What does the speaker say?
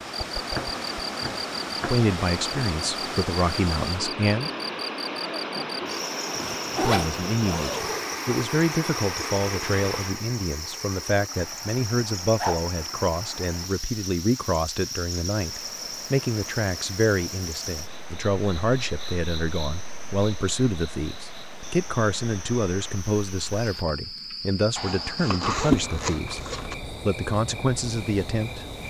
Acquainted by experience with the Rocky Mountains and playing with the Indian nature, it was very difficult to follow the trail of the Indians from the fact that many herds of buffalo had crossed and repeatedly recrossed it during the night, making the tracks very indistinct. The trouble and hardship they had undergone while in pursuit of the thieves. Kit Carson and 2 others composed this latter party, and thus were determined to punish the thieves. Let the consequences of the attempt